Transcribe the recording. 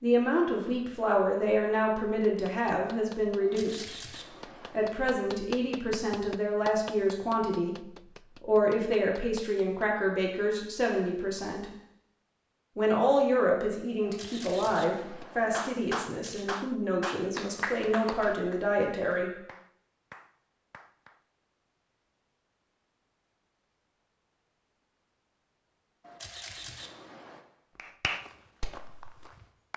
The amount of wheat flour they are now permitted to have has been reduced. At present, 80% of their last year's quantity, or if they are pastry and cracker bakers, 70%. When all Europe is eating to keep alive, fastidiousness and food notions must play no part in the dietary.